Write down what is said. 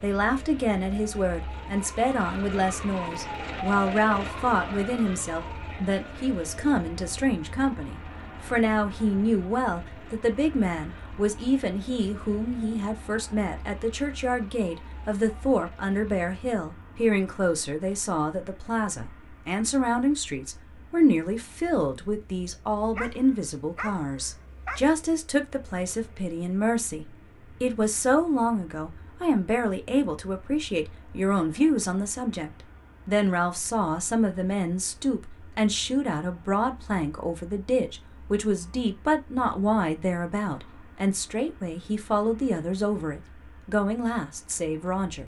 They laughed again at his word, and sped on with less noise, while Ralph thought within himself that he was come into strange company, for now he knew well that the big man was even he whom he had first met at the churchyard gate of the thorp under Bear Hill. Peering closer, they saw that the plaza and surrounding streets were nearly filled with these all but invisible cars. Justice took the place of pity and mercy. It was so long ago, I am barely able to appreciate your own views on the subject. Then Ralph saw some of the men stoop and shoot out a broad plank over the ditch, which was deep but not wide thereabout, and straightway he followed the others over it, going last save Roger.